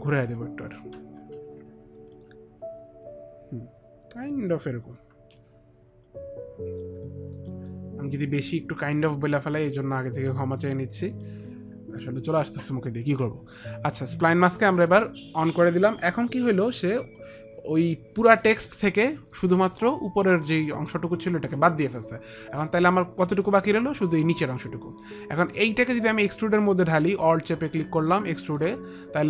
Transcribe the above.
ঘুরাই দেবো একটু আর কাইন্ড অফ এরকম আমি যদি বেশি একটু কাইন্ড অফ বলে ফেলাই এই জন্য আগে থেকে ক্ষমা চেয়ে নিচ্ছি আসলে চলে আসতেছে মুখে দিয়ে কী করবো আচ্ছা স্প্লাইন মাস্ককে আমরা এবার অন করে দিলাম এখন কি হলো সে ওই পুরা টেক্সট থেকে শুধুমাত্র উপরের যেই অংশটুকু ছিল এটাকে বাদ দিয়ে ফেলছে এখন তাহলে আমার কতটুকু বাকি রইল শুধু এই নিচের অংশটুকু এখন এইটাকে যদি আমি এক্সট্রুডের মধ্যে ঢালি অল্ট চেপে ক্লিক করলাম এক্সট্রুডে তাহলে